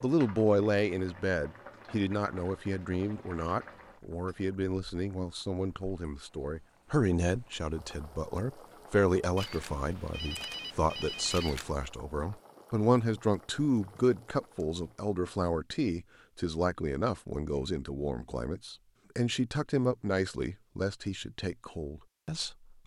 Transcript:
The little boy lay in his bed. He did not know if he had dreamed or not, or if he had been listening while someone told him the story. "Hurry, Ned," shouted Ted Butler, fairly electrified by the thought that suddenly flashed over him. "When one has drunk 2 good cupfuls of elderflower tea, 'tis likely enough one goes into warm climates." And she tucked him up nicely, lest he should take cold. "Yes,